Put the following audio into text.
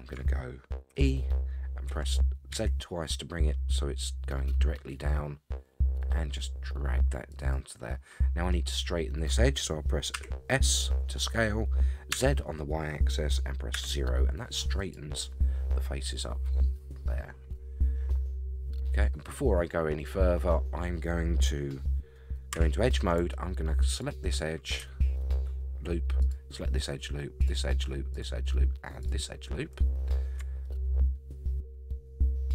I'm going to go E and press Z twice to bring it so it's going directly down, and just drag that down to there. Now I need to straighten this edge, so I'll press S to scale, Z on the Y axis, and press 0, and that straightens the faces up there. Okay, before I go any further, I'm going to go into edge mode. I'm going to select this edge loop, select this edge loop, this edge loop, this edge loop, and this edge loop.